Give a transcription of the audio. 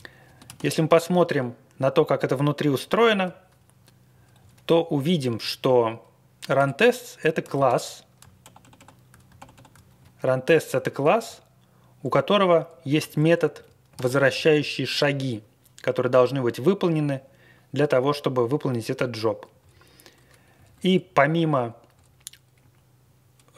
Если мы посмотрим на то, как это внутри устроено, то увидим, что runTests – это класс. runTests – это класс, у которого есть метод, возвращающий шаги, которые должны быть выполнены для того, чтобы выполнить этот job. И помимо